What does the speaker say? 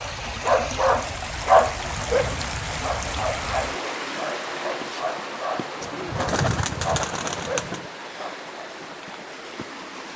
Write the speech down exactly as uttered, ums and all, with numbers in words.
(no speech)